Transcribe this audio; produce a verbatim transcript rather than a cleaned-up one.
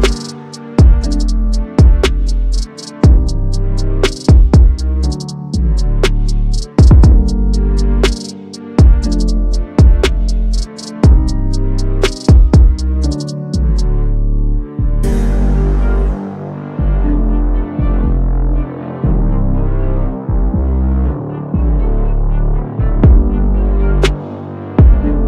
(no speech)